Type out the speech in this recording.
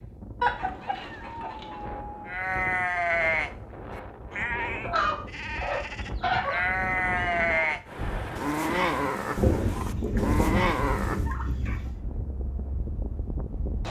(no speech)